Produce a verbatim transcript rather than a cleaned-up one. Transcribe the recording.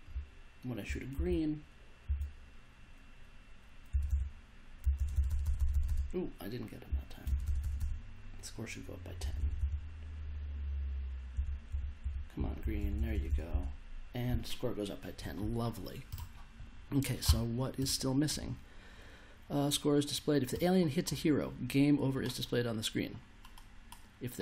When I shoot a green, ooh, I didn't get him that time. The score should go up by ten. Come on, green, there you go. And score goes up by ten, lovely. Okay, so what is still missing? Uh, score is displayed. If the alien hits a hero, game over is displayed on the screen. If the